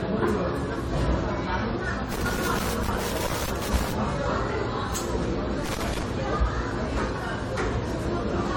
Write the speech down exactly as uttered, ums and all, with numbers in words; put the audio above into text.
(no speech)